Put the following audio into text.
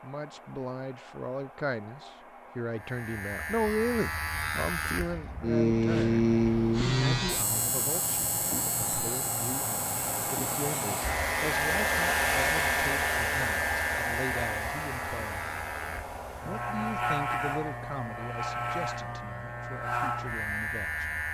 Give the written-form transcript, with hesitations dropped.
Much obliged for all your kindness. Here I turned him out. No, really. I'm feeling tired. At the eye of a vulture. The blue as Walcott takes the hands and lay down, he inquired, "What do you think of the little comedy I suggested tonight for a future line of action?"